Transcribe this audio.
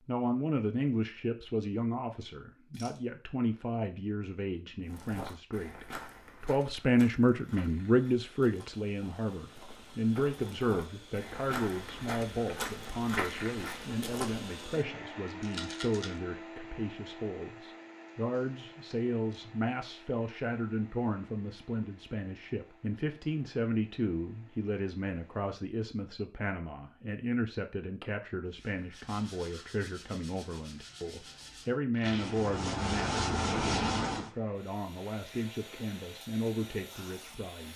Now, on one of the English ships was a young officer, not yet 25 years of age, named Francis Drake. 12 Spanish merchantmen rigged as frigates lay in harbor, and Drake observed that cargo of small bulk of ponderous weight and evidently precious was being stowed in their capacious holds. Yards, sails, masts fell shattered and torn from the splendid Spanish ship. In 1572, he led his men across the Isthmus of Panama and intercepted and captured a Spanish convoy of treasure coming overland. Every man aboard was mad to crowd on the last inch of canvas and overtake the rich prize.